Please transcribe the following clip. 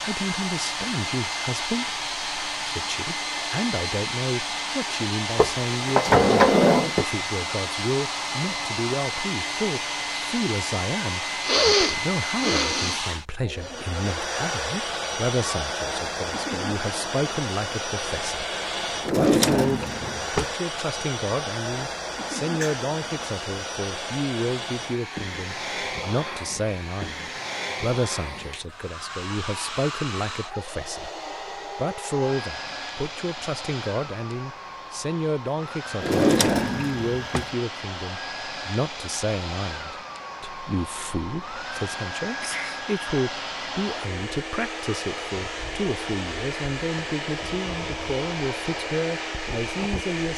I don't understand you, husband, said she, and I don't know what you mean by saying you agree, if it were God's will not to be well pleased, for, fool as I am, though how I can find pleasure in not having it. Brother Santos, of course, you have spoken like a professor. That's all. Put your trust in God and in Senor Don Quixote, for he will give you a kingdom, not to say an island. Brother Sancho, said Carrasco, you have spoken like a professor. But for all that, put your trust in God and in Senor Don Quixote, he will give you a kingdom, not to say an island. You fool, said Sancho, it will be only to practice it for 2 or 3 years, and then dignity and decorum will fit her as easily as